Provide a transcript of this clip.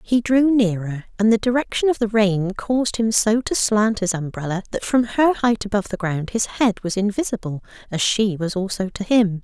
He drew nearer, and the direction of the rain caused him so to slant his umbrella that from her height above the ground his head was invisible, as she was also to him.